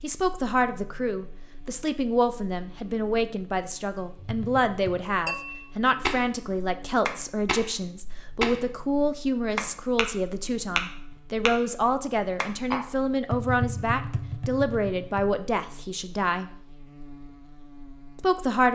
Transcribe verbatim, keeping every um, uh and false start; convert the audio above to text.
He spoke the heart of the crew. The sleeping wolf in them had been awakened by the struggle, and blood they would have, and not frantically like Celts or Egyptians, but with the cool, humorous cruelty of the Teuton. They rose all together, and turning Philammon over on his back, deliberated by what death he should die. Spoke the heart